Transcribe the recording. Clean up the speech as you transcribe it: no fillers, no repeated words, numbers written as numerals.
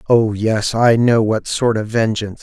Oh yes, I know what sort of vengeance.